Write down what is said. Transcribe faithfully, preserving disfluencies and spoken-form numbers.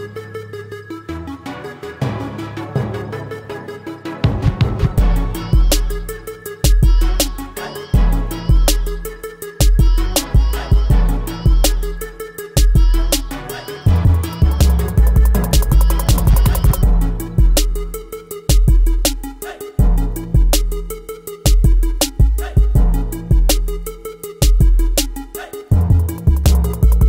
(no speech)